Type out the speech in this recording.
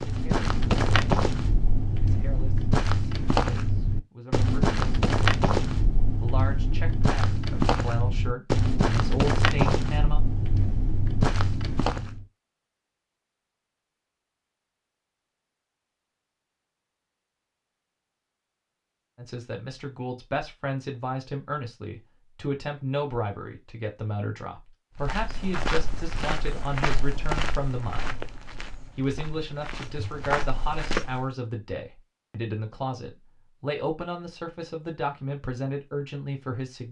was a large check pack of flannel shirt from his old state in Panama. And says that Mr. Gould's best friends advised him earnestly to attempt no bribery to get the matter dropped. Perhaps he had just dismounted on his return from the mine. He was English enough to disregard the hottest hours of the day. Hid it in the closet, lay open on the surface of the document presented urgently for his signature.